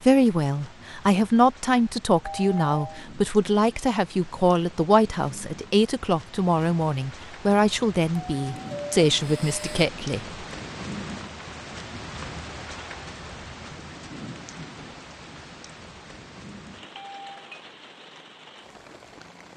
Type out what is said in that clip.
Very well. I have not time to talk to you now, but would like to have you call at the White House at 8 o'clock tomorrow morning, where I shall then be in conversation with Mr. Ketley.